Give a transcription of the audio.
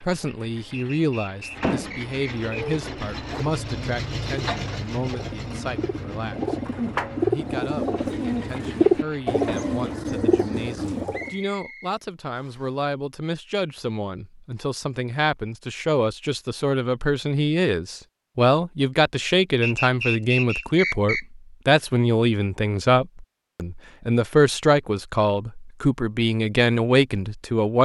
Presently, he realized that this behavior on his part must attract attention the moment the excitement relaxed. He got up with the intention of hurrying at once to the gymnasium. Do you know, lots of times we're liable to misjudge someone until something happens to show us just the sort of a person he is. Well, you've got to shake it in time for the game with Clearport. That's when you'll even things up. And the first strike was called, Cooper being again awakened to a